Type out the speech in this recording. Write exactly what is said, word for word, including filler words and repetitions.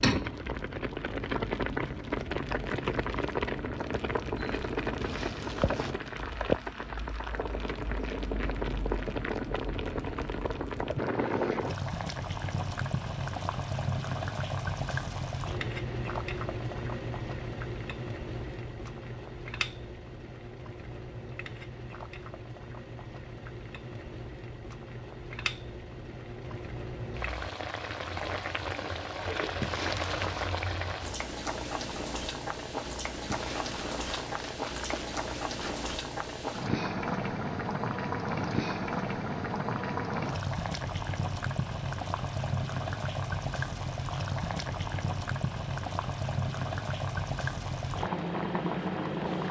(no speech)